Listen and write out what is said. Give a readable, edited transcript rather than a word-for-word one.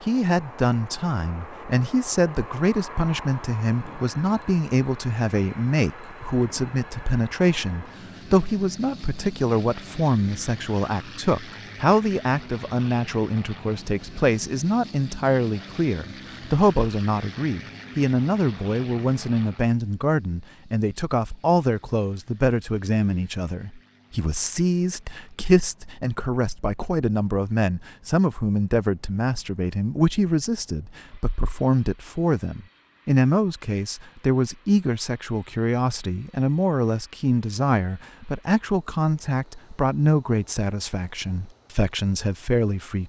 He had done time, and he said the greatest punishment to him was not being able to have a mate who would submit to penetration, though he was not particular what form the sexual act took. How the act of unnatural intercourse takes place is not entirely clear. The hobos are not agreed. He and another boy were once in an abandoned garden, and they took off all their clothes the better to examine each other. He was seized, kissed, and caressed by quite a number of men, some of whom endeavored to masturbate him, which he resisted, but performed it for them. In M.O.'s case, there was eager sexual curiosity and a more or less keen desire, but actual contact brought no great satisfaction. Affections have fairly free